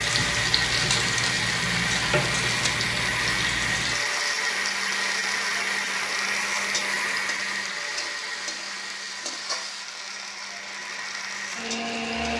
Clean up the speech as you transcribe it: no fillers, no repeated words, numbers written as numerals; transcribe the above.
(no speech)